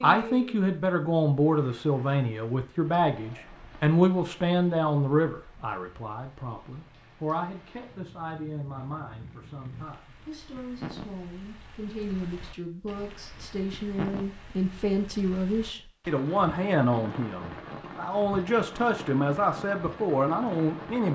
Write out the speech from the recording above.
I think you had better go on board of the Sylvania with your baggage, and we will stand down the river," I replied promptly, for I had kept this idea in my mind for some time. The stores is home, containing a mixture of books, stationery, and fancy rubbish. I laid one hand on him. I only just touched him, as I said before, and I don't want anybody